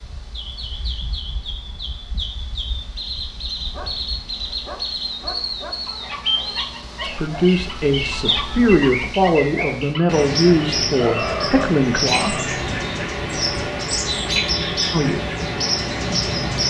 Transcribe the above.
Produce a superior quality of the metal used for heckling cloth.